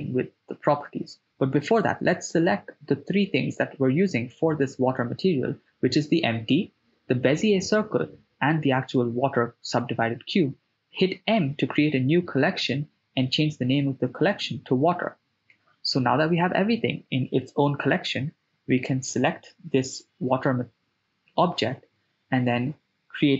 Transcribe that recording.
with the properties. But before that, let's select the three things that we're using for this water material, which is the MD, the Bezier circle, and the actual water subdivided cube. Hit M to create a new collection and change the name of the collection to water. So now that we have everything in its own collection, we can select this water object and then create